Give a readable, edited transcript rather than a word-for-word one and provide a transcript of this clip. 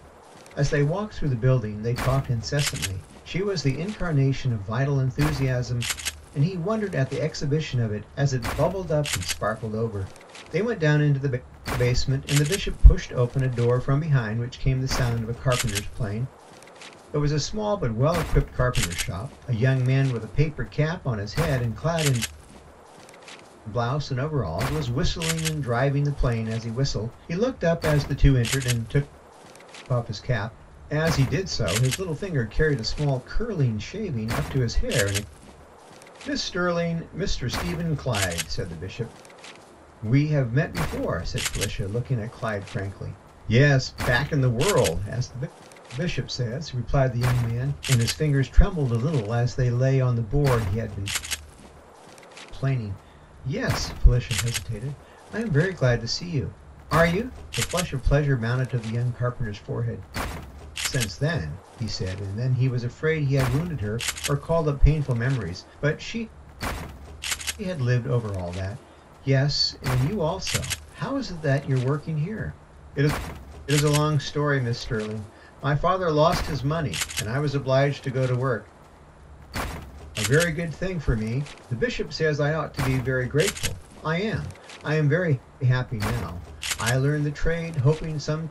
As they walked through the building, they talked incessantly. She was the incarnation of vital enthusiasm, and he wondered at the exhibition of it as it bubbled up and sparkled over. They went down into the basement, and the bishop pushed open a door from behind which came the sound of a carpenter's plane. It was a small but well-equipped carpenter shop. A young man with a paper cap on his head and clad in blouse and overalls was whistling and driving the plane as he whistled. He looked up as the two entered and took off his cap. As he did so, his little finger carried a small curling shaving up to his hair. And "Miss Sterling, Mr. Stephen Clyde," said the bishop. "We have met before," said Felicia, looking at Clyde frankly. "Yes, back in the world, as the bishop says," replied the young man, and his fingers trembled a little as they lay on the board he had been planing. "Yes," Felicia hesitated. "I am very glad to see you." "Are you?" The flush of pleasure mounted to the young carpenter's forehead. "Since then," he said, and then he was afraid he had wounded her or called up painful memories, but she had lived over all that. "Yes, and you also. How is it that you're working here?" It is a long story, Miss Sterling. My father lost his money, and I was obliged to go to work. A very good thing for me. The bishop says I ought to be very grateful. I am. I am very happy now. I learned the trade, hoping some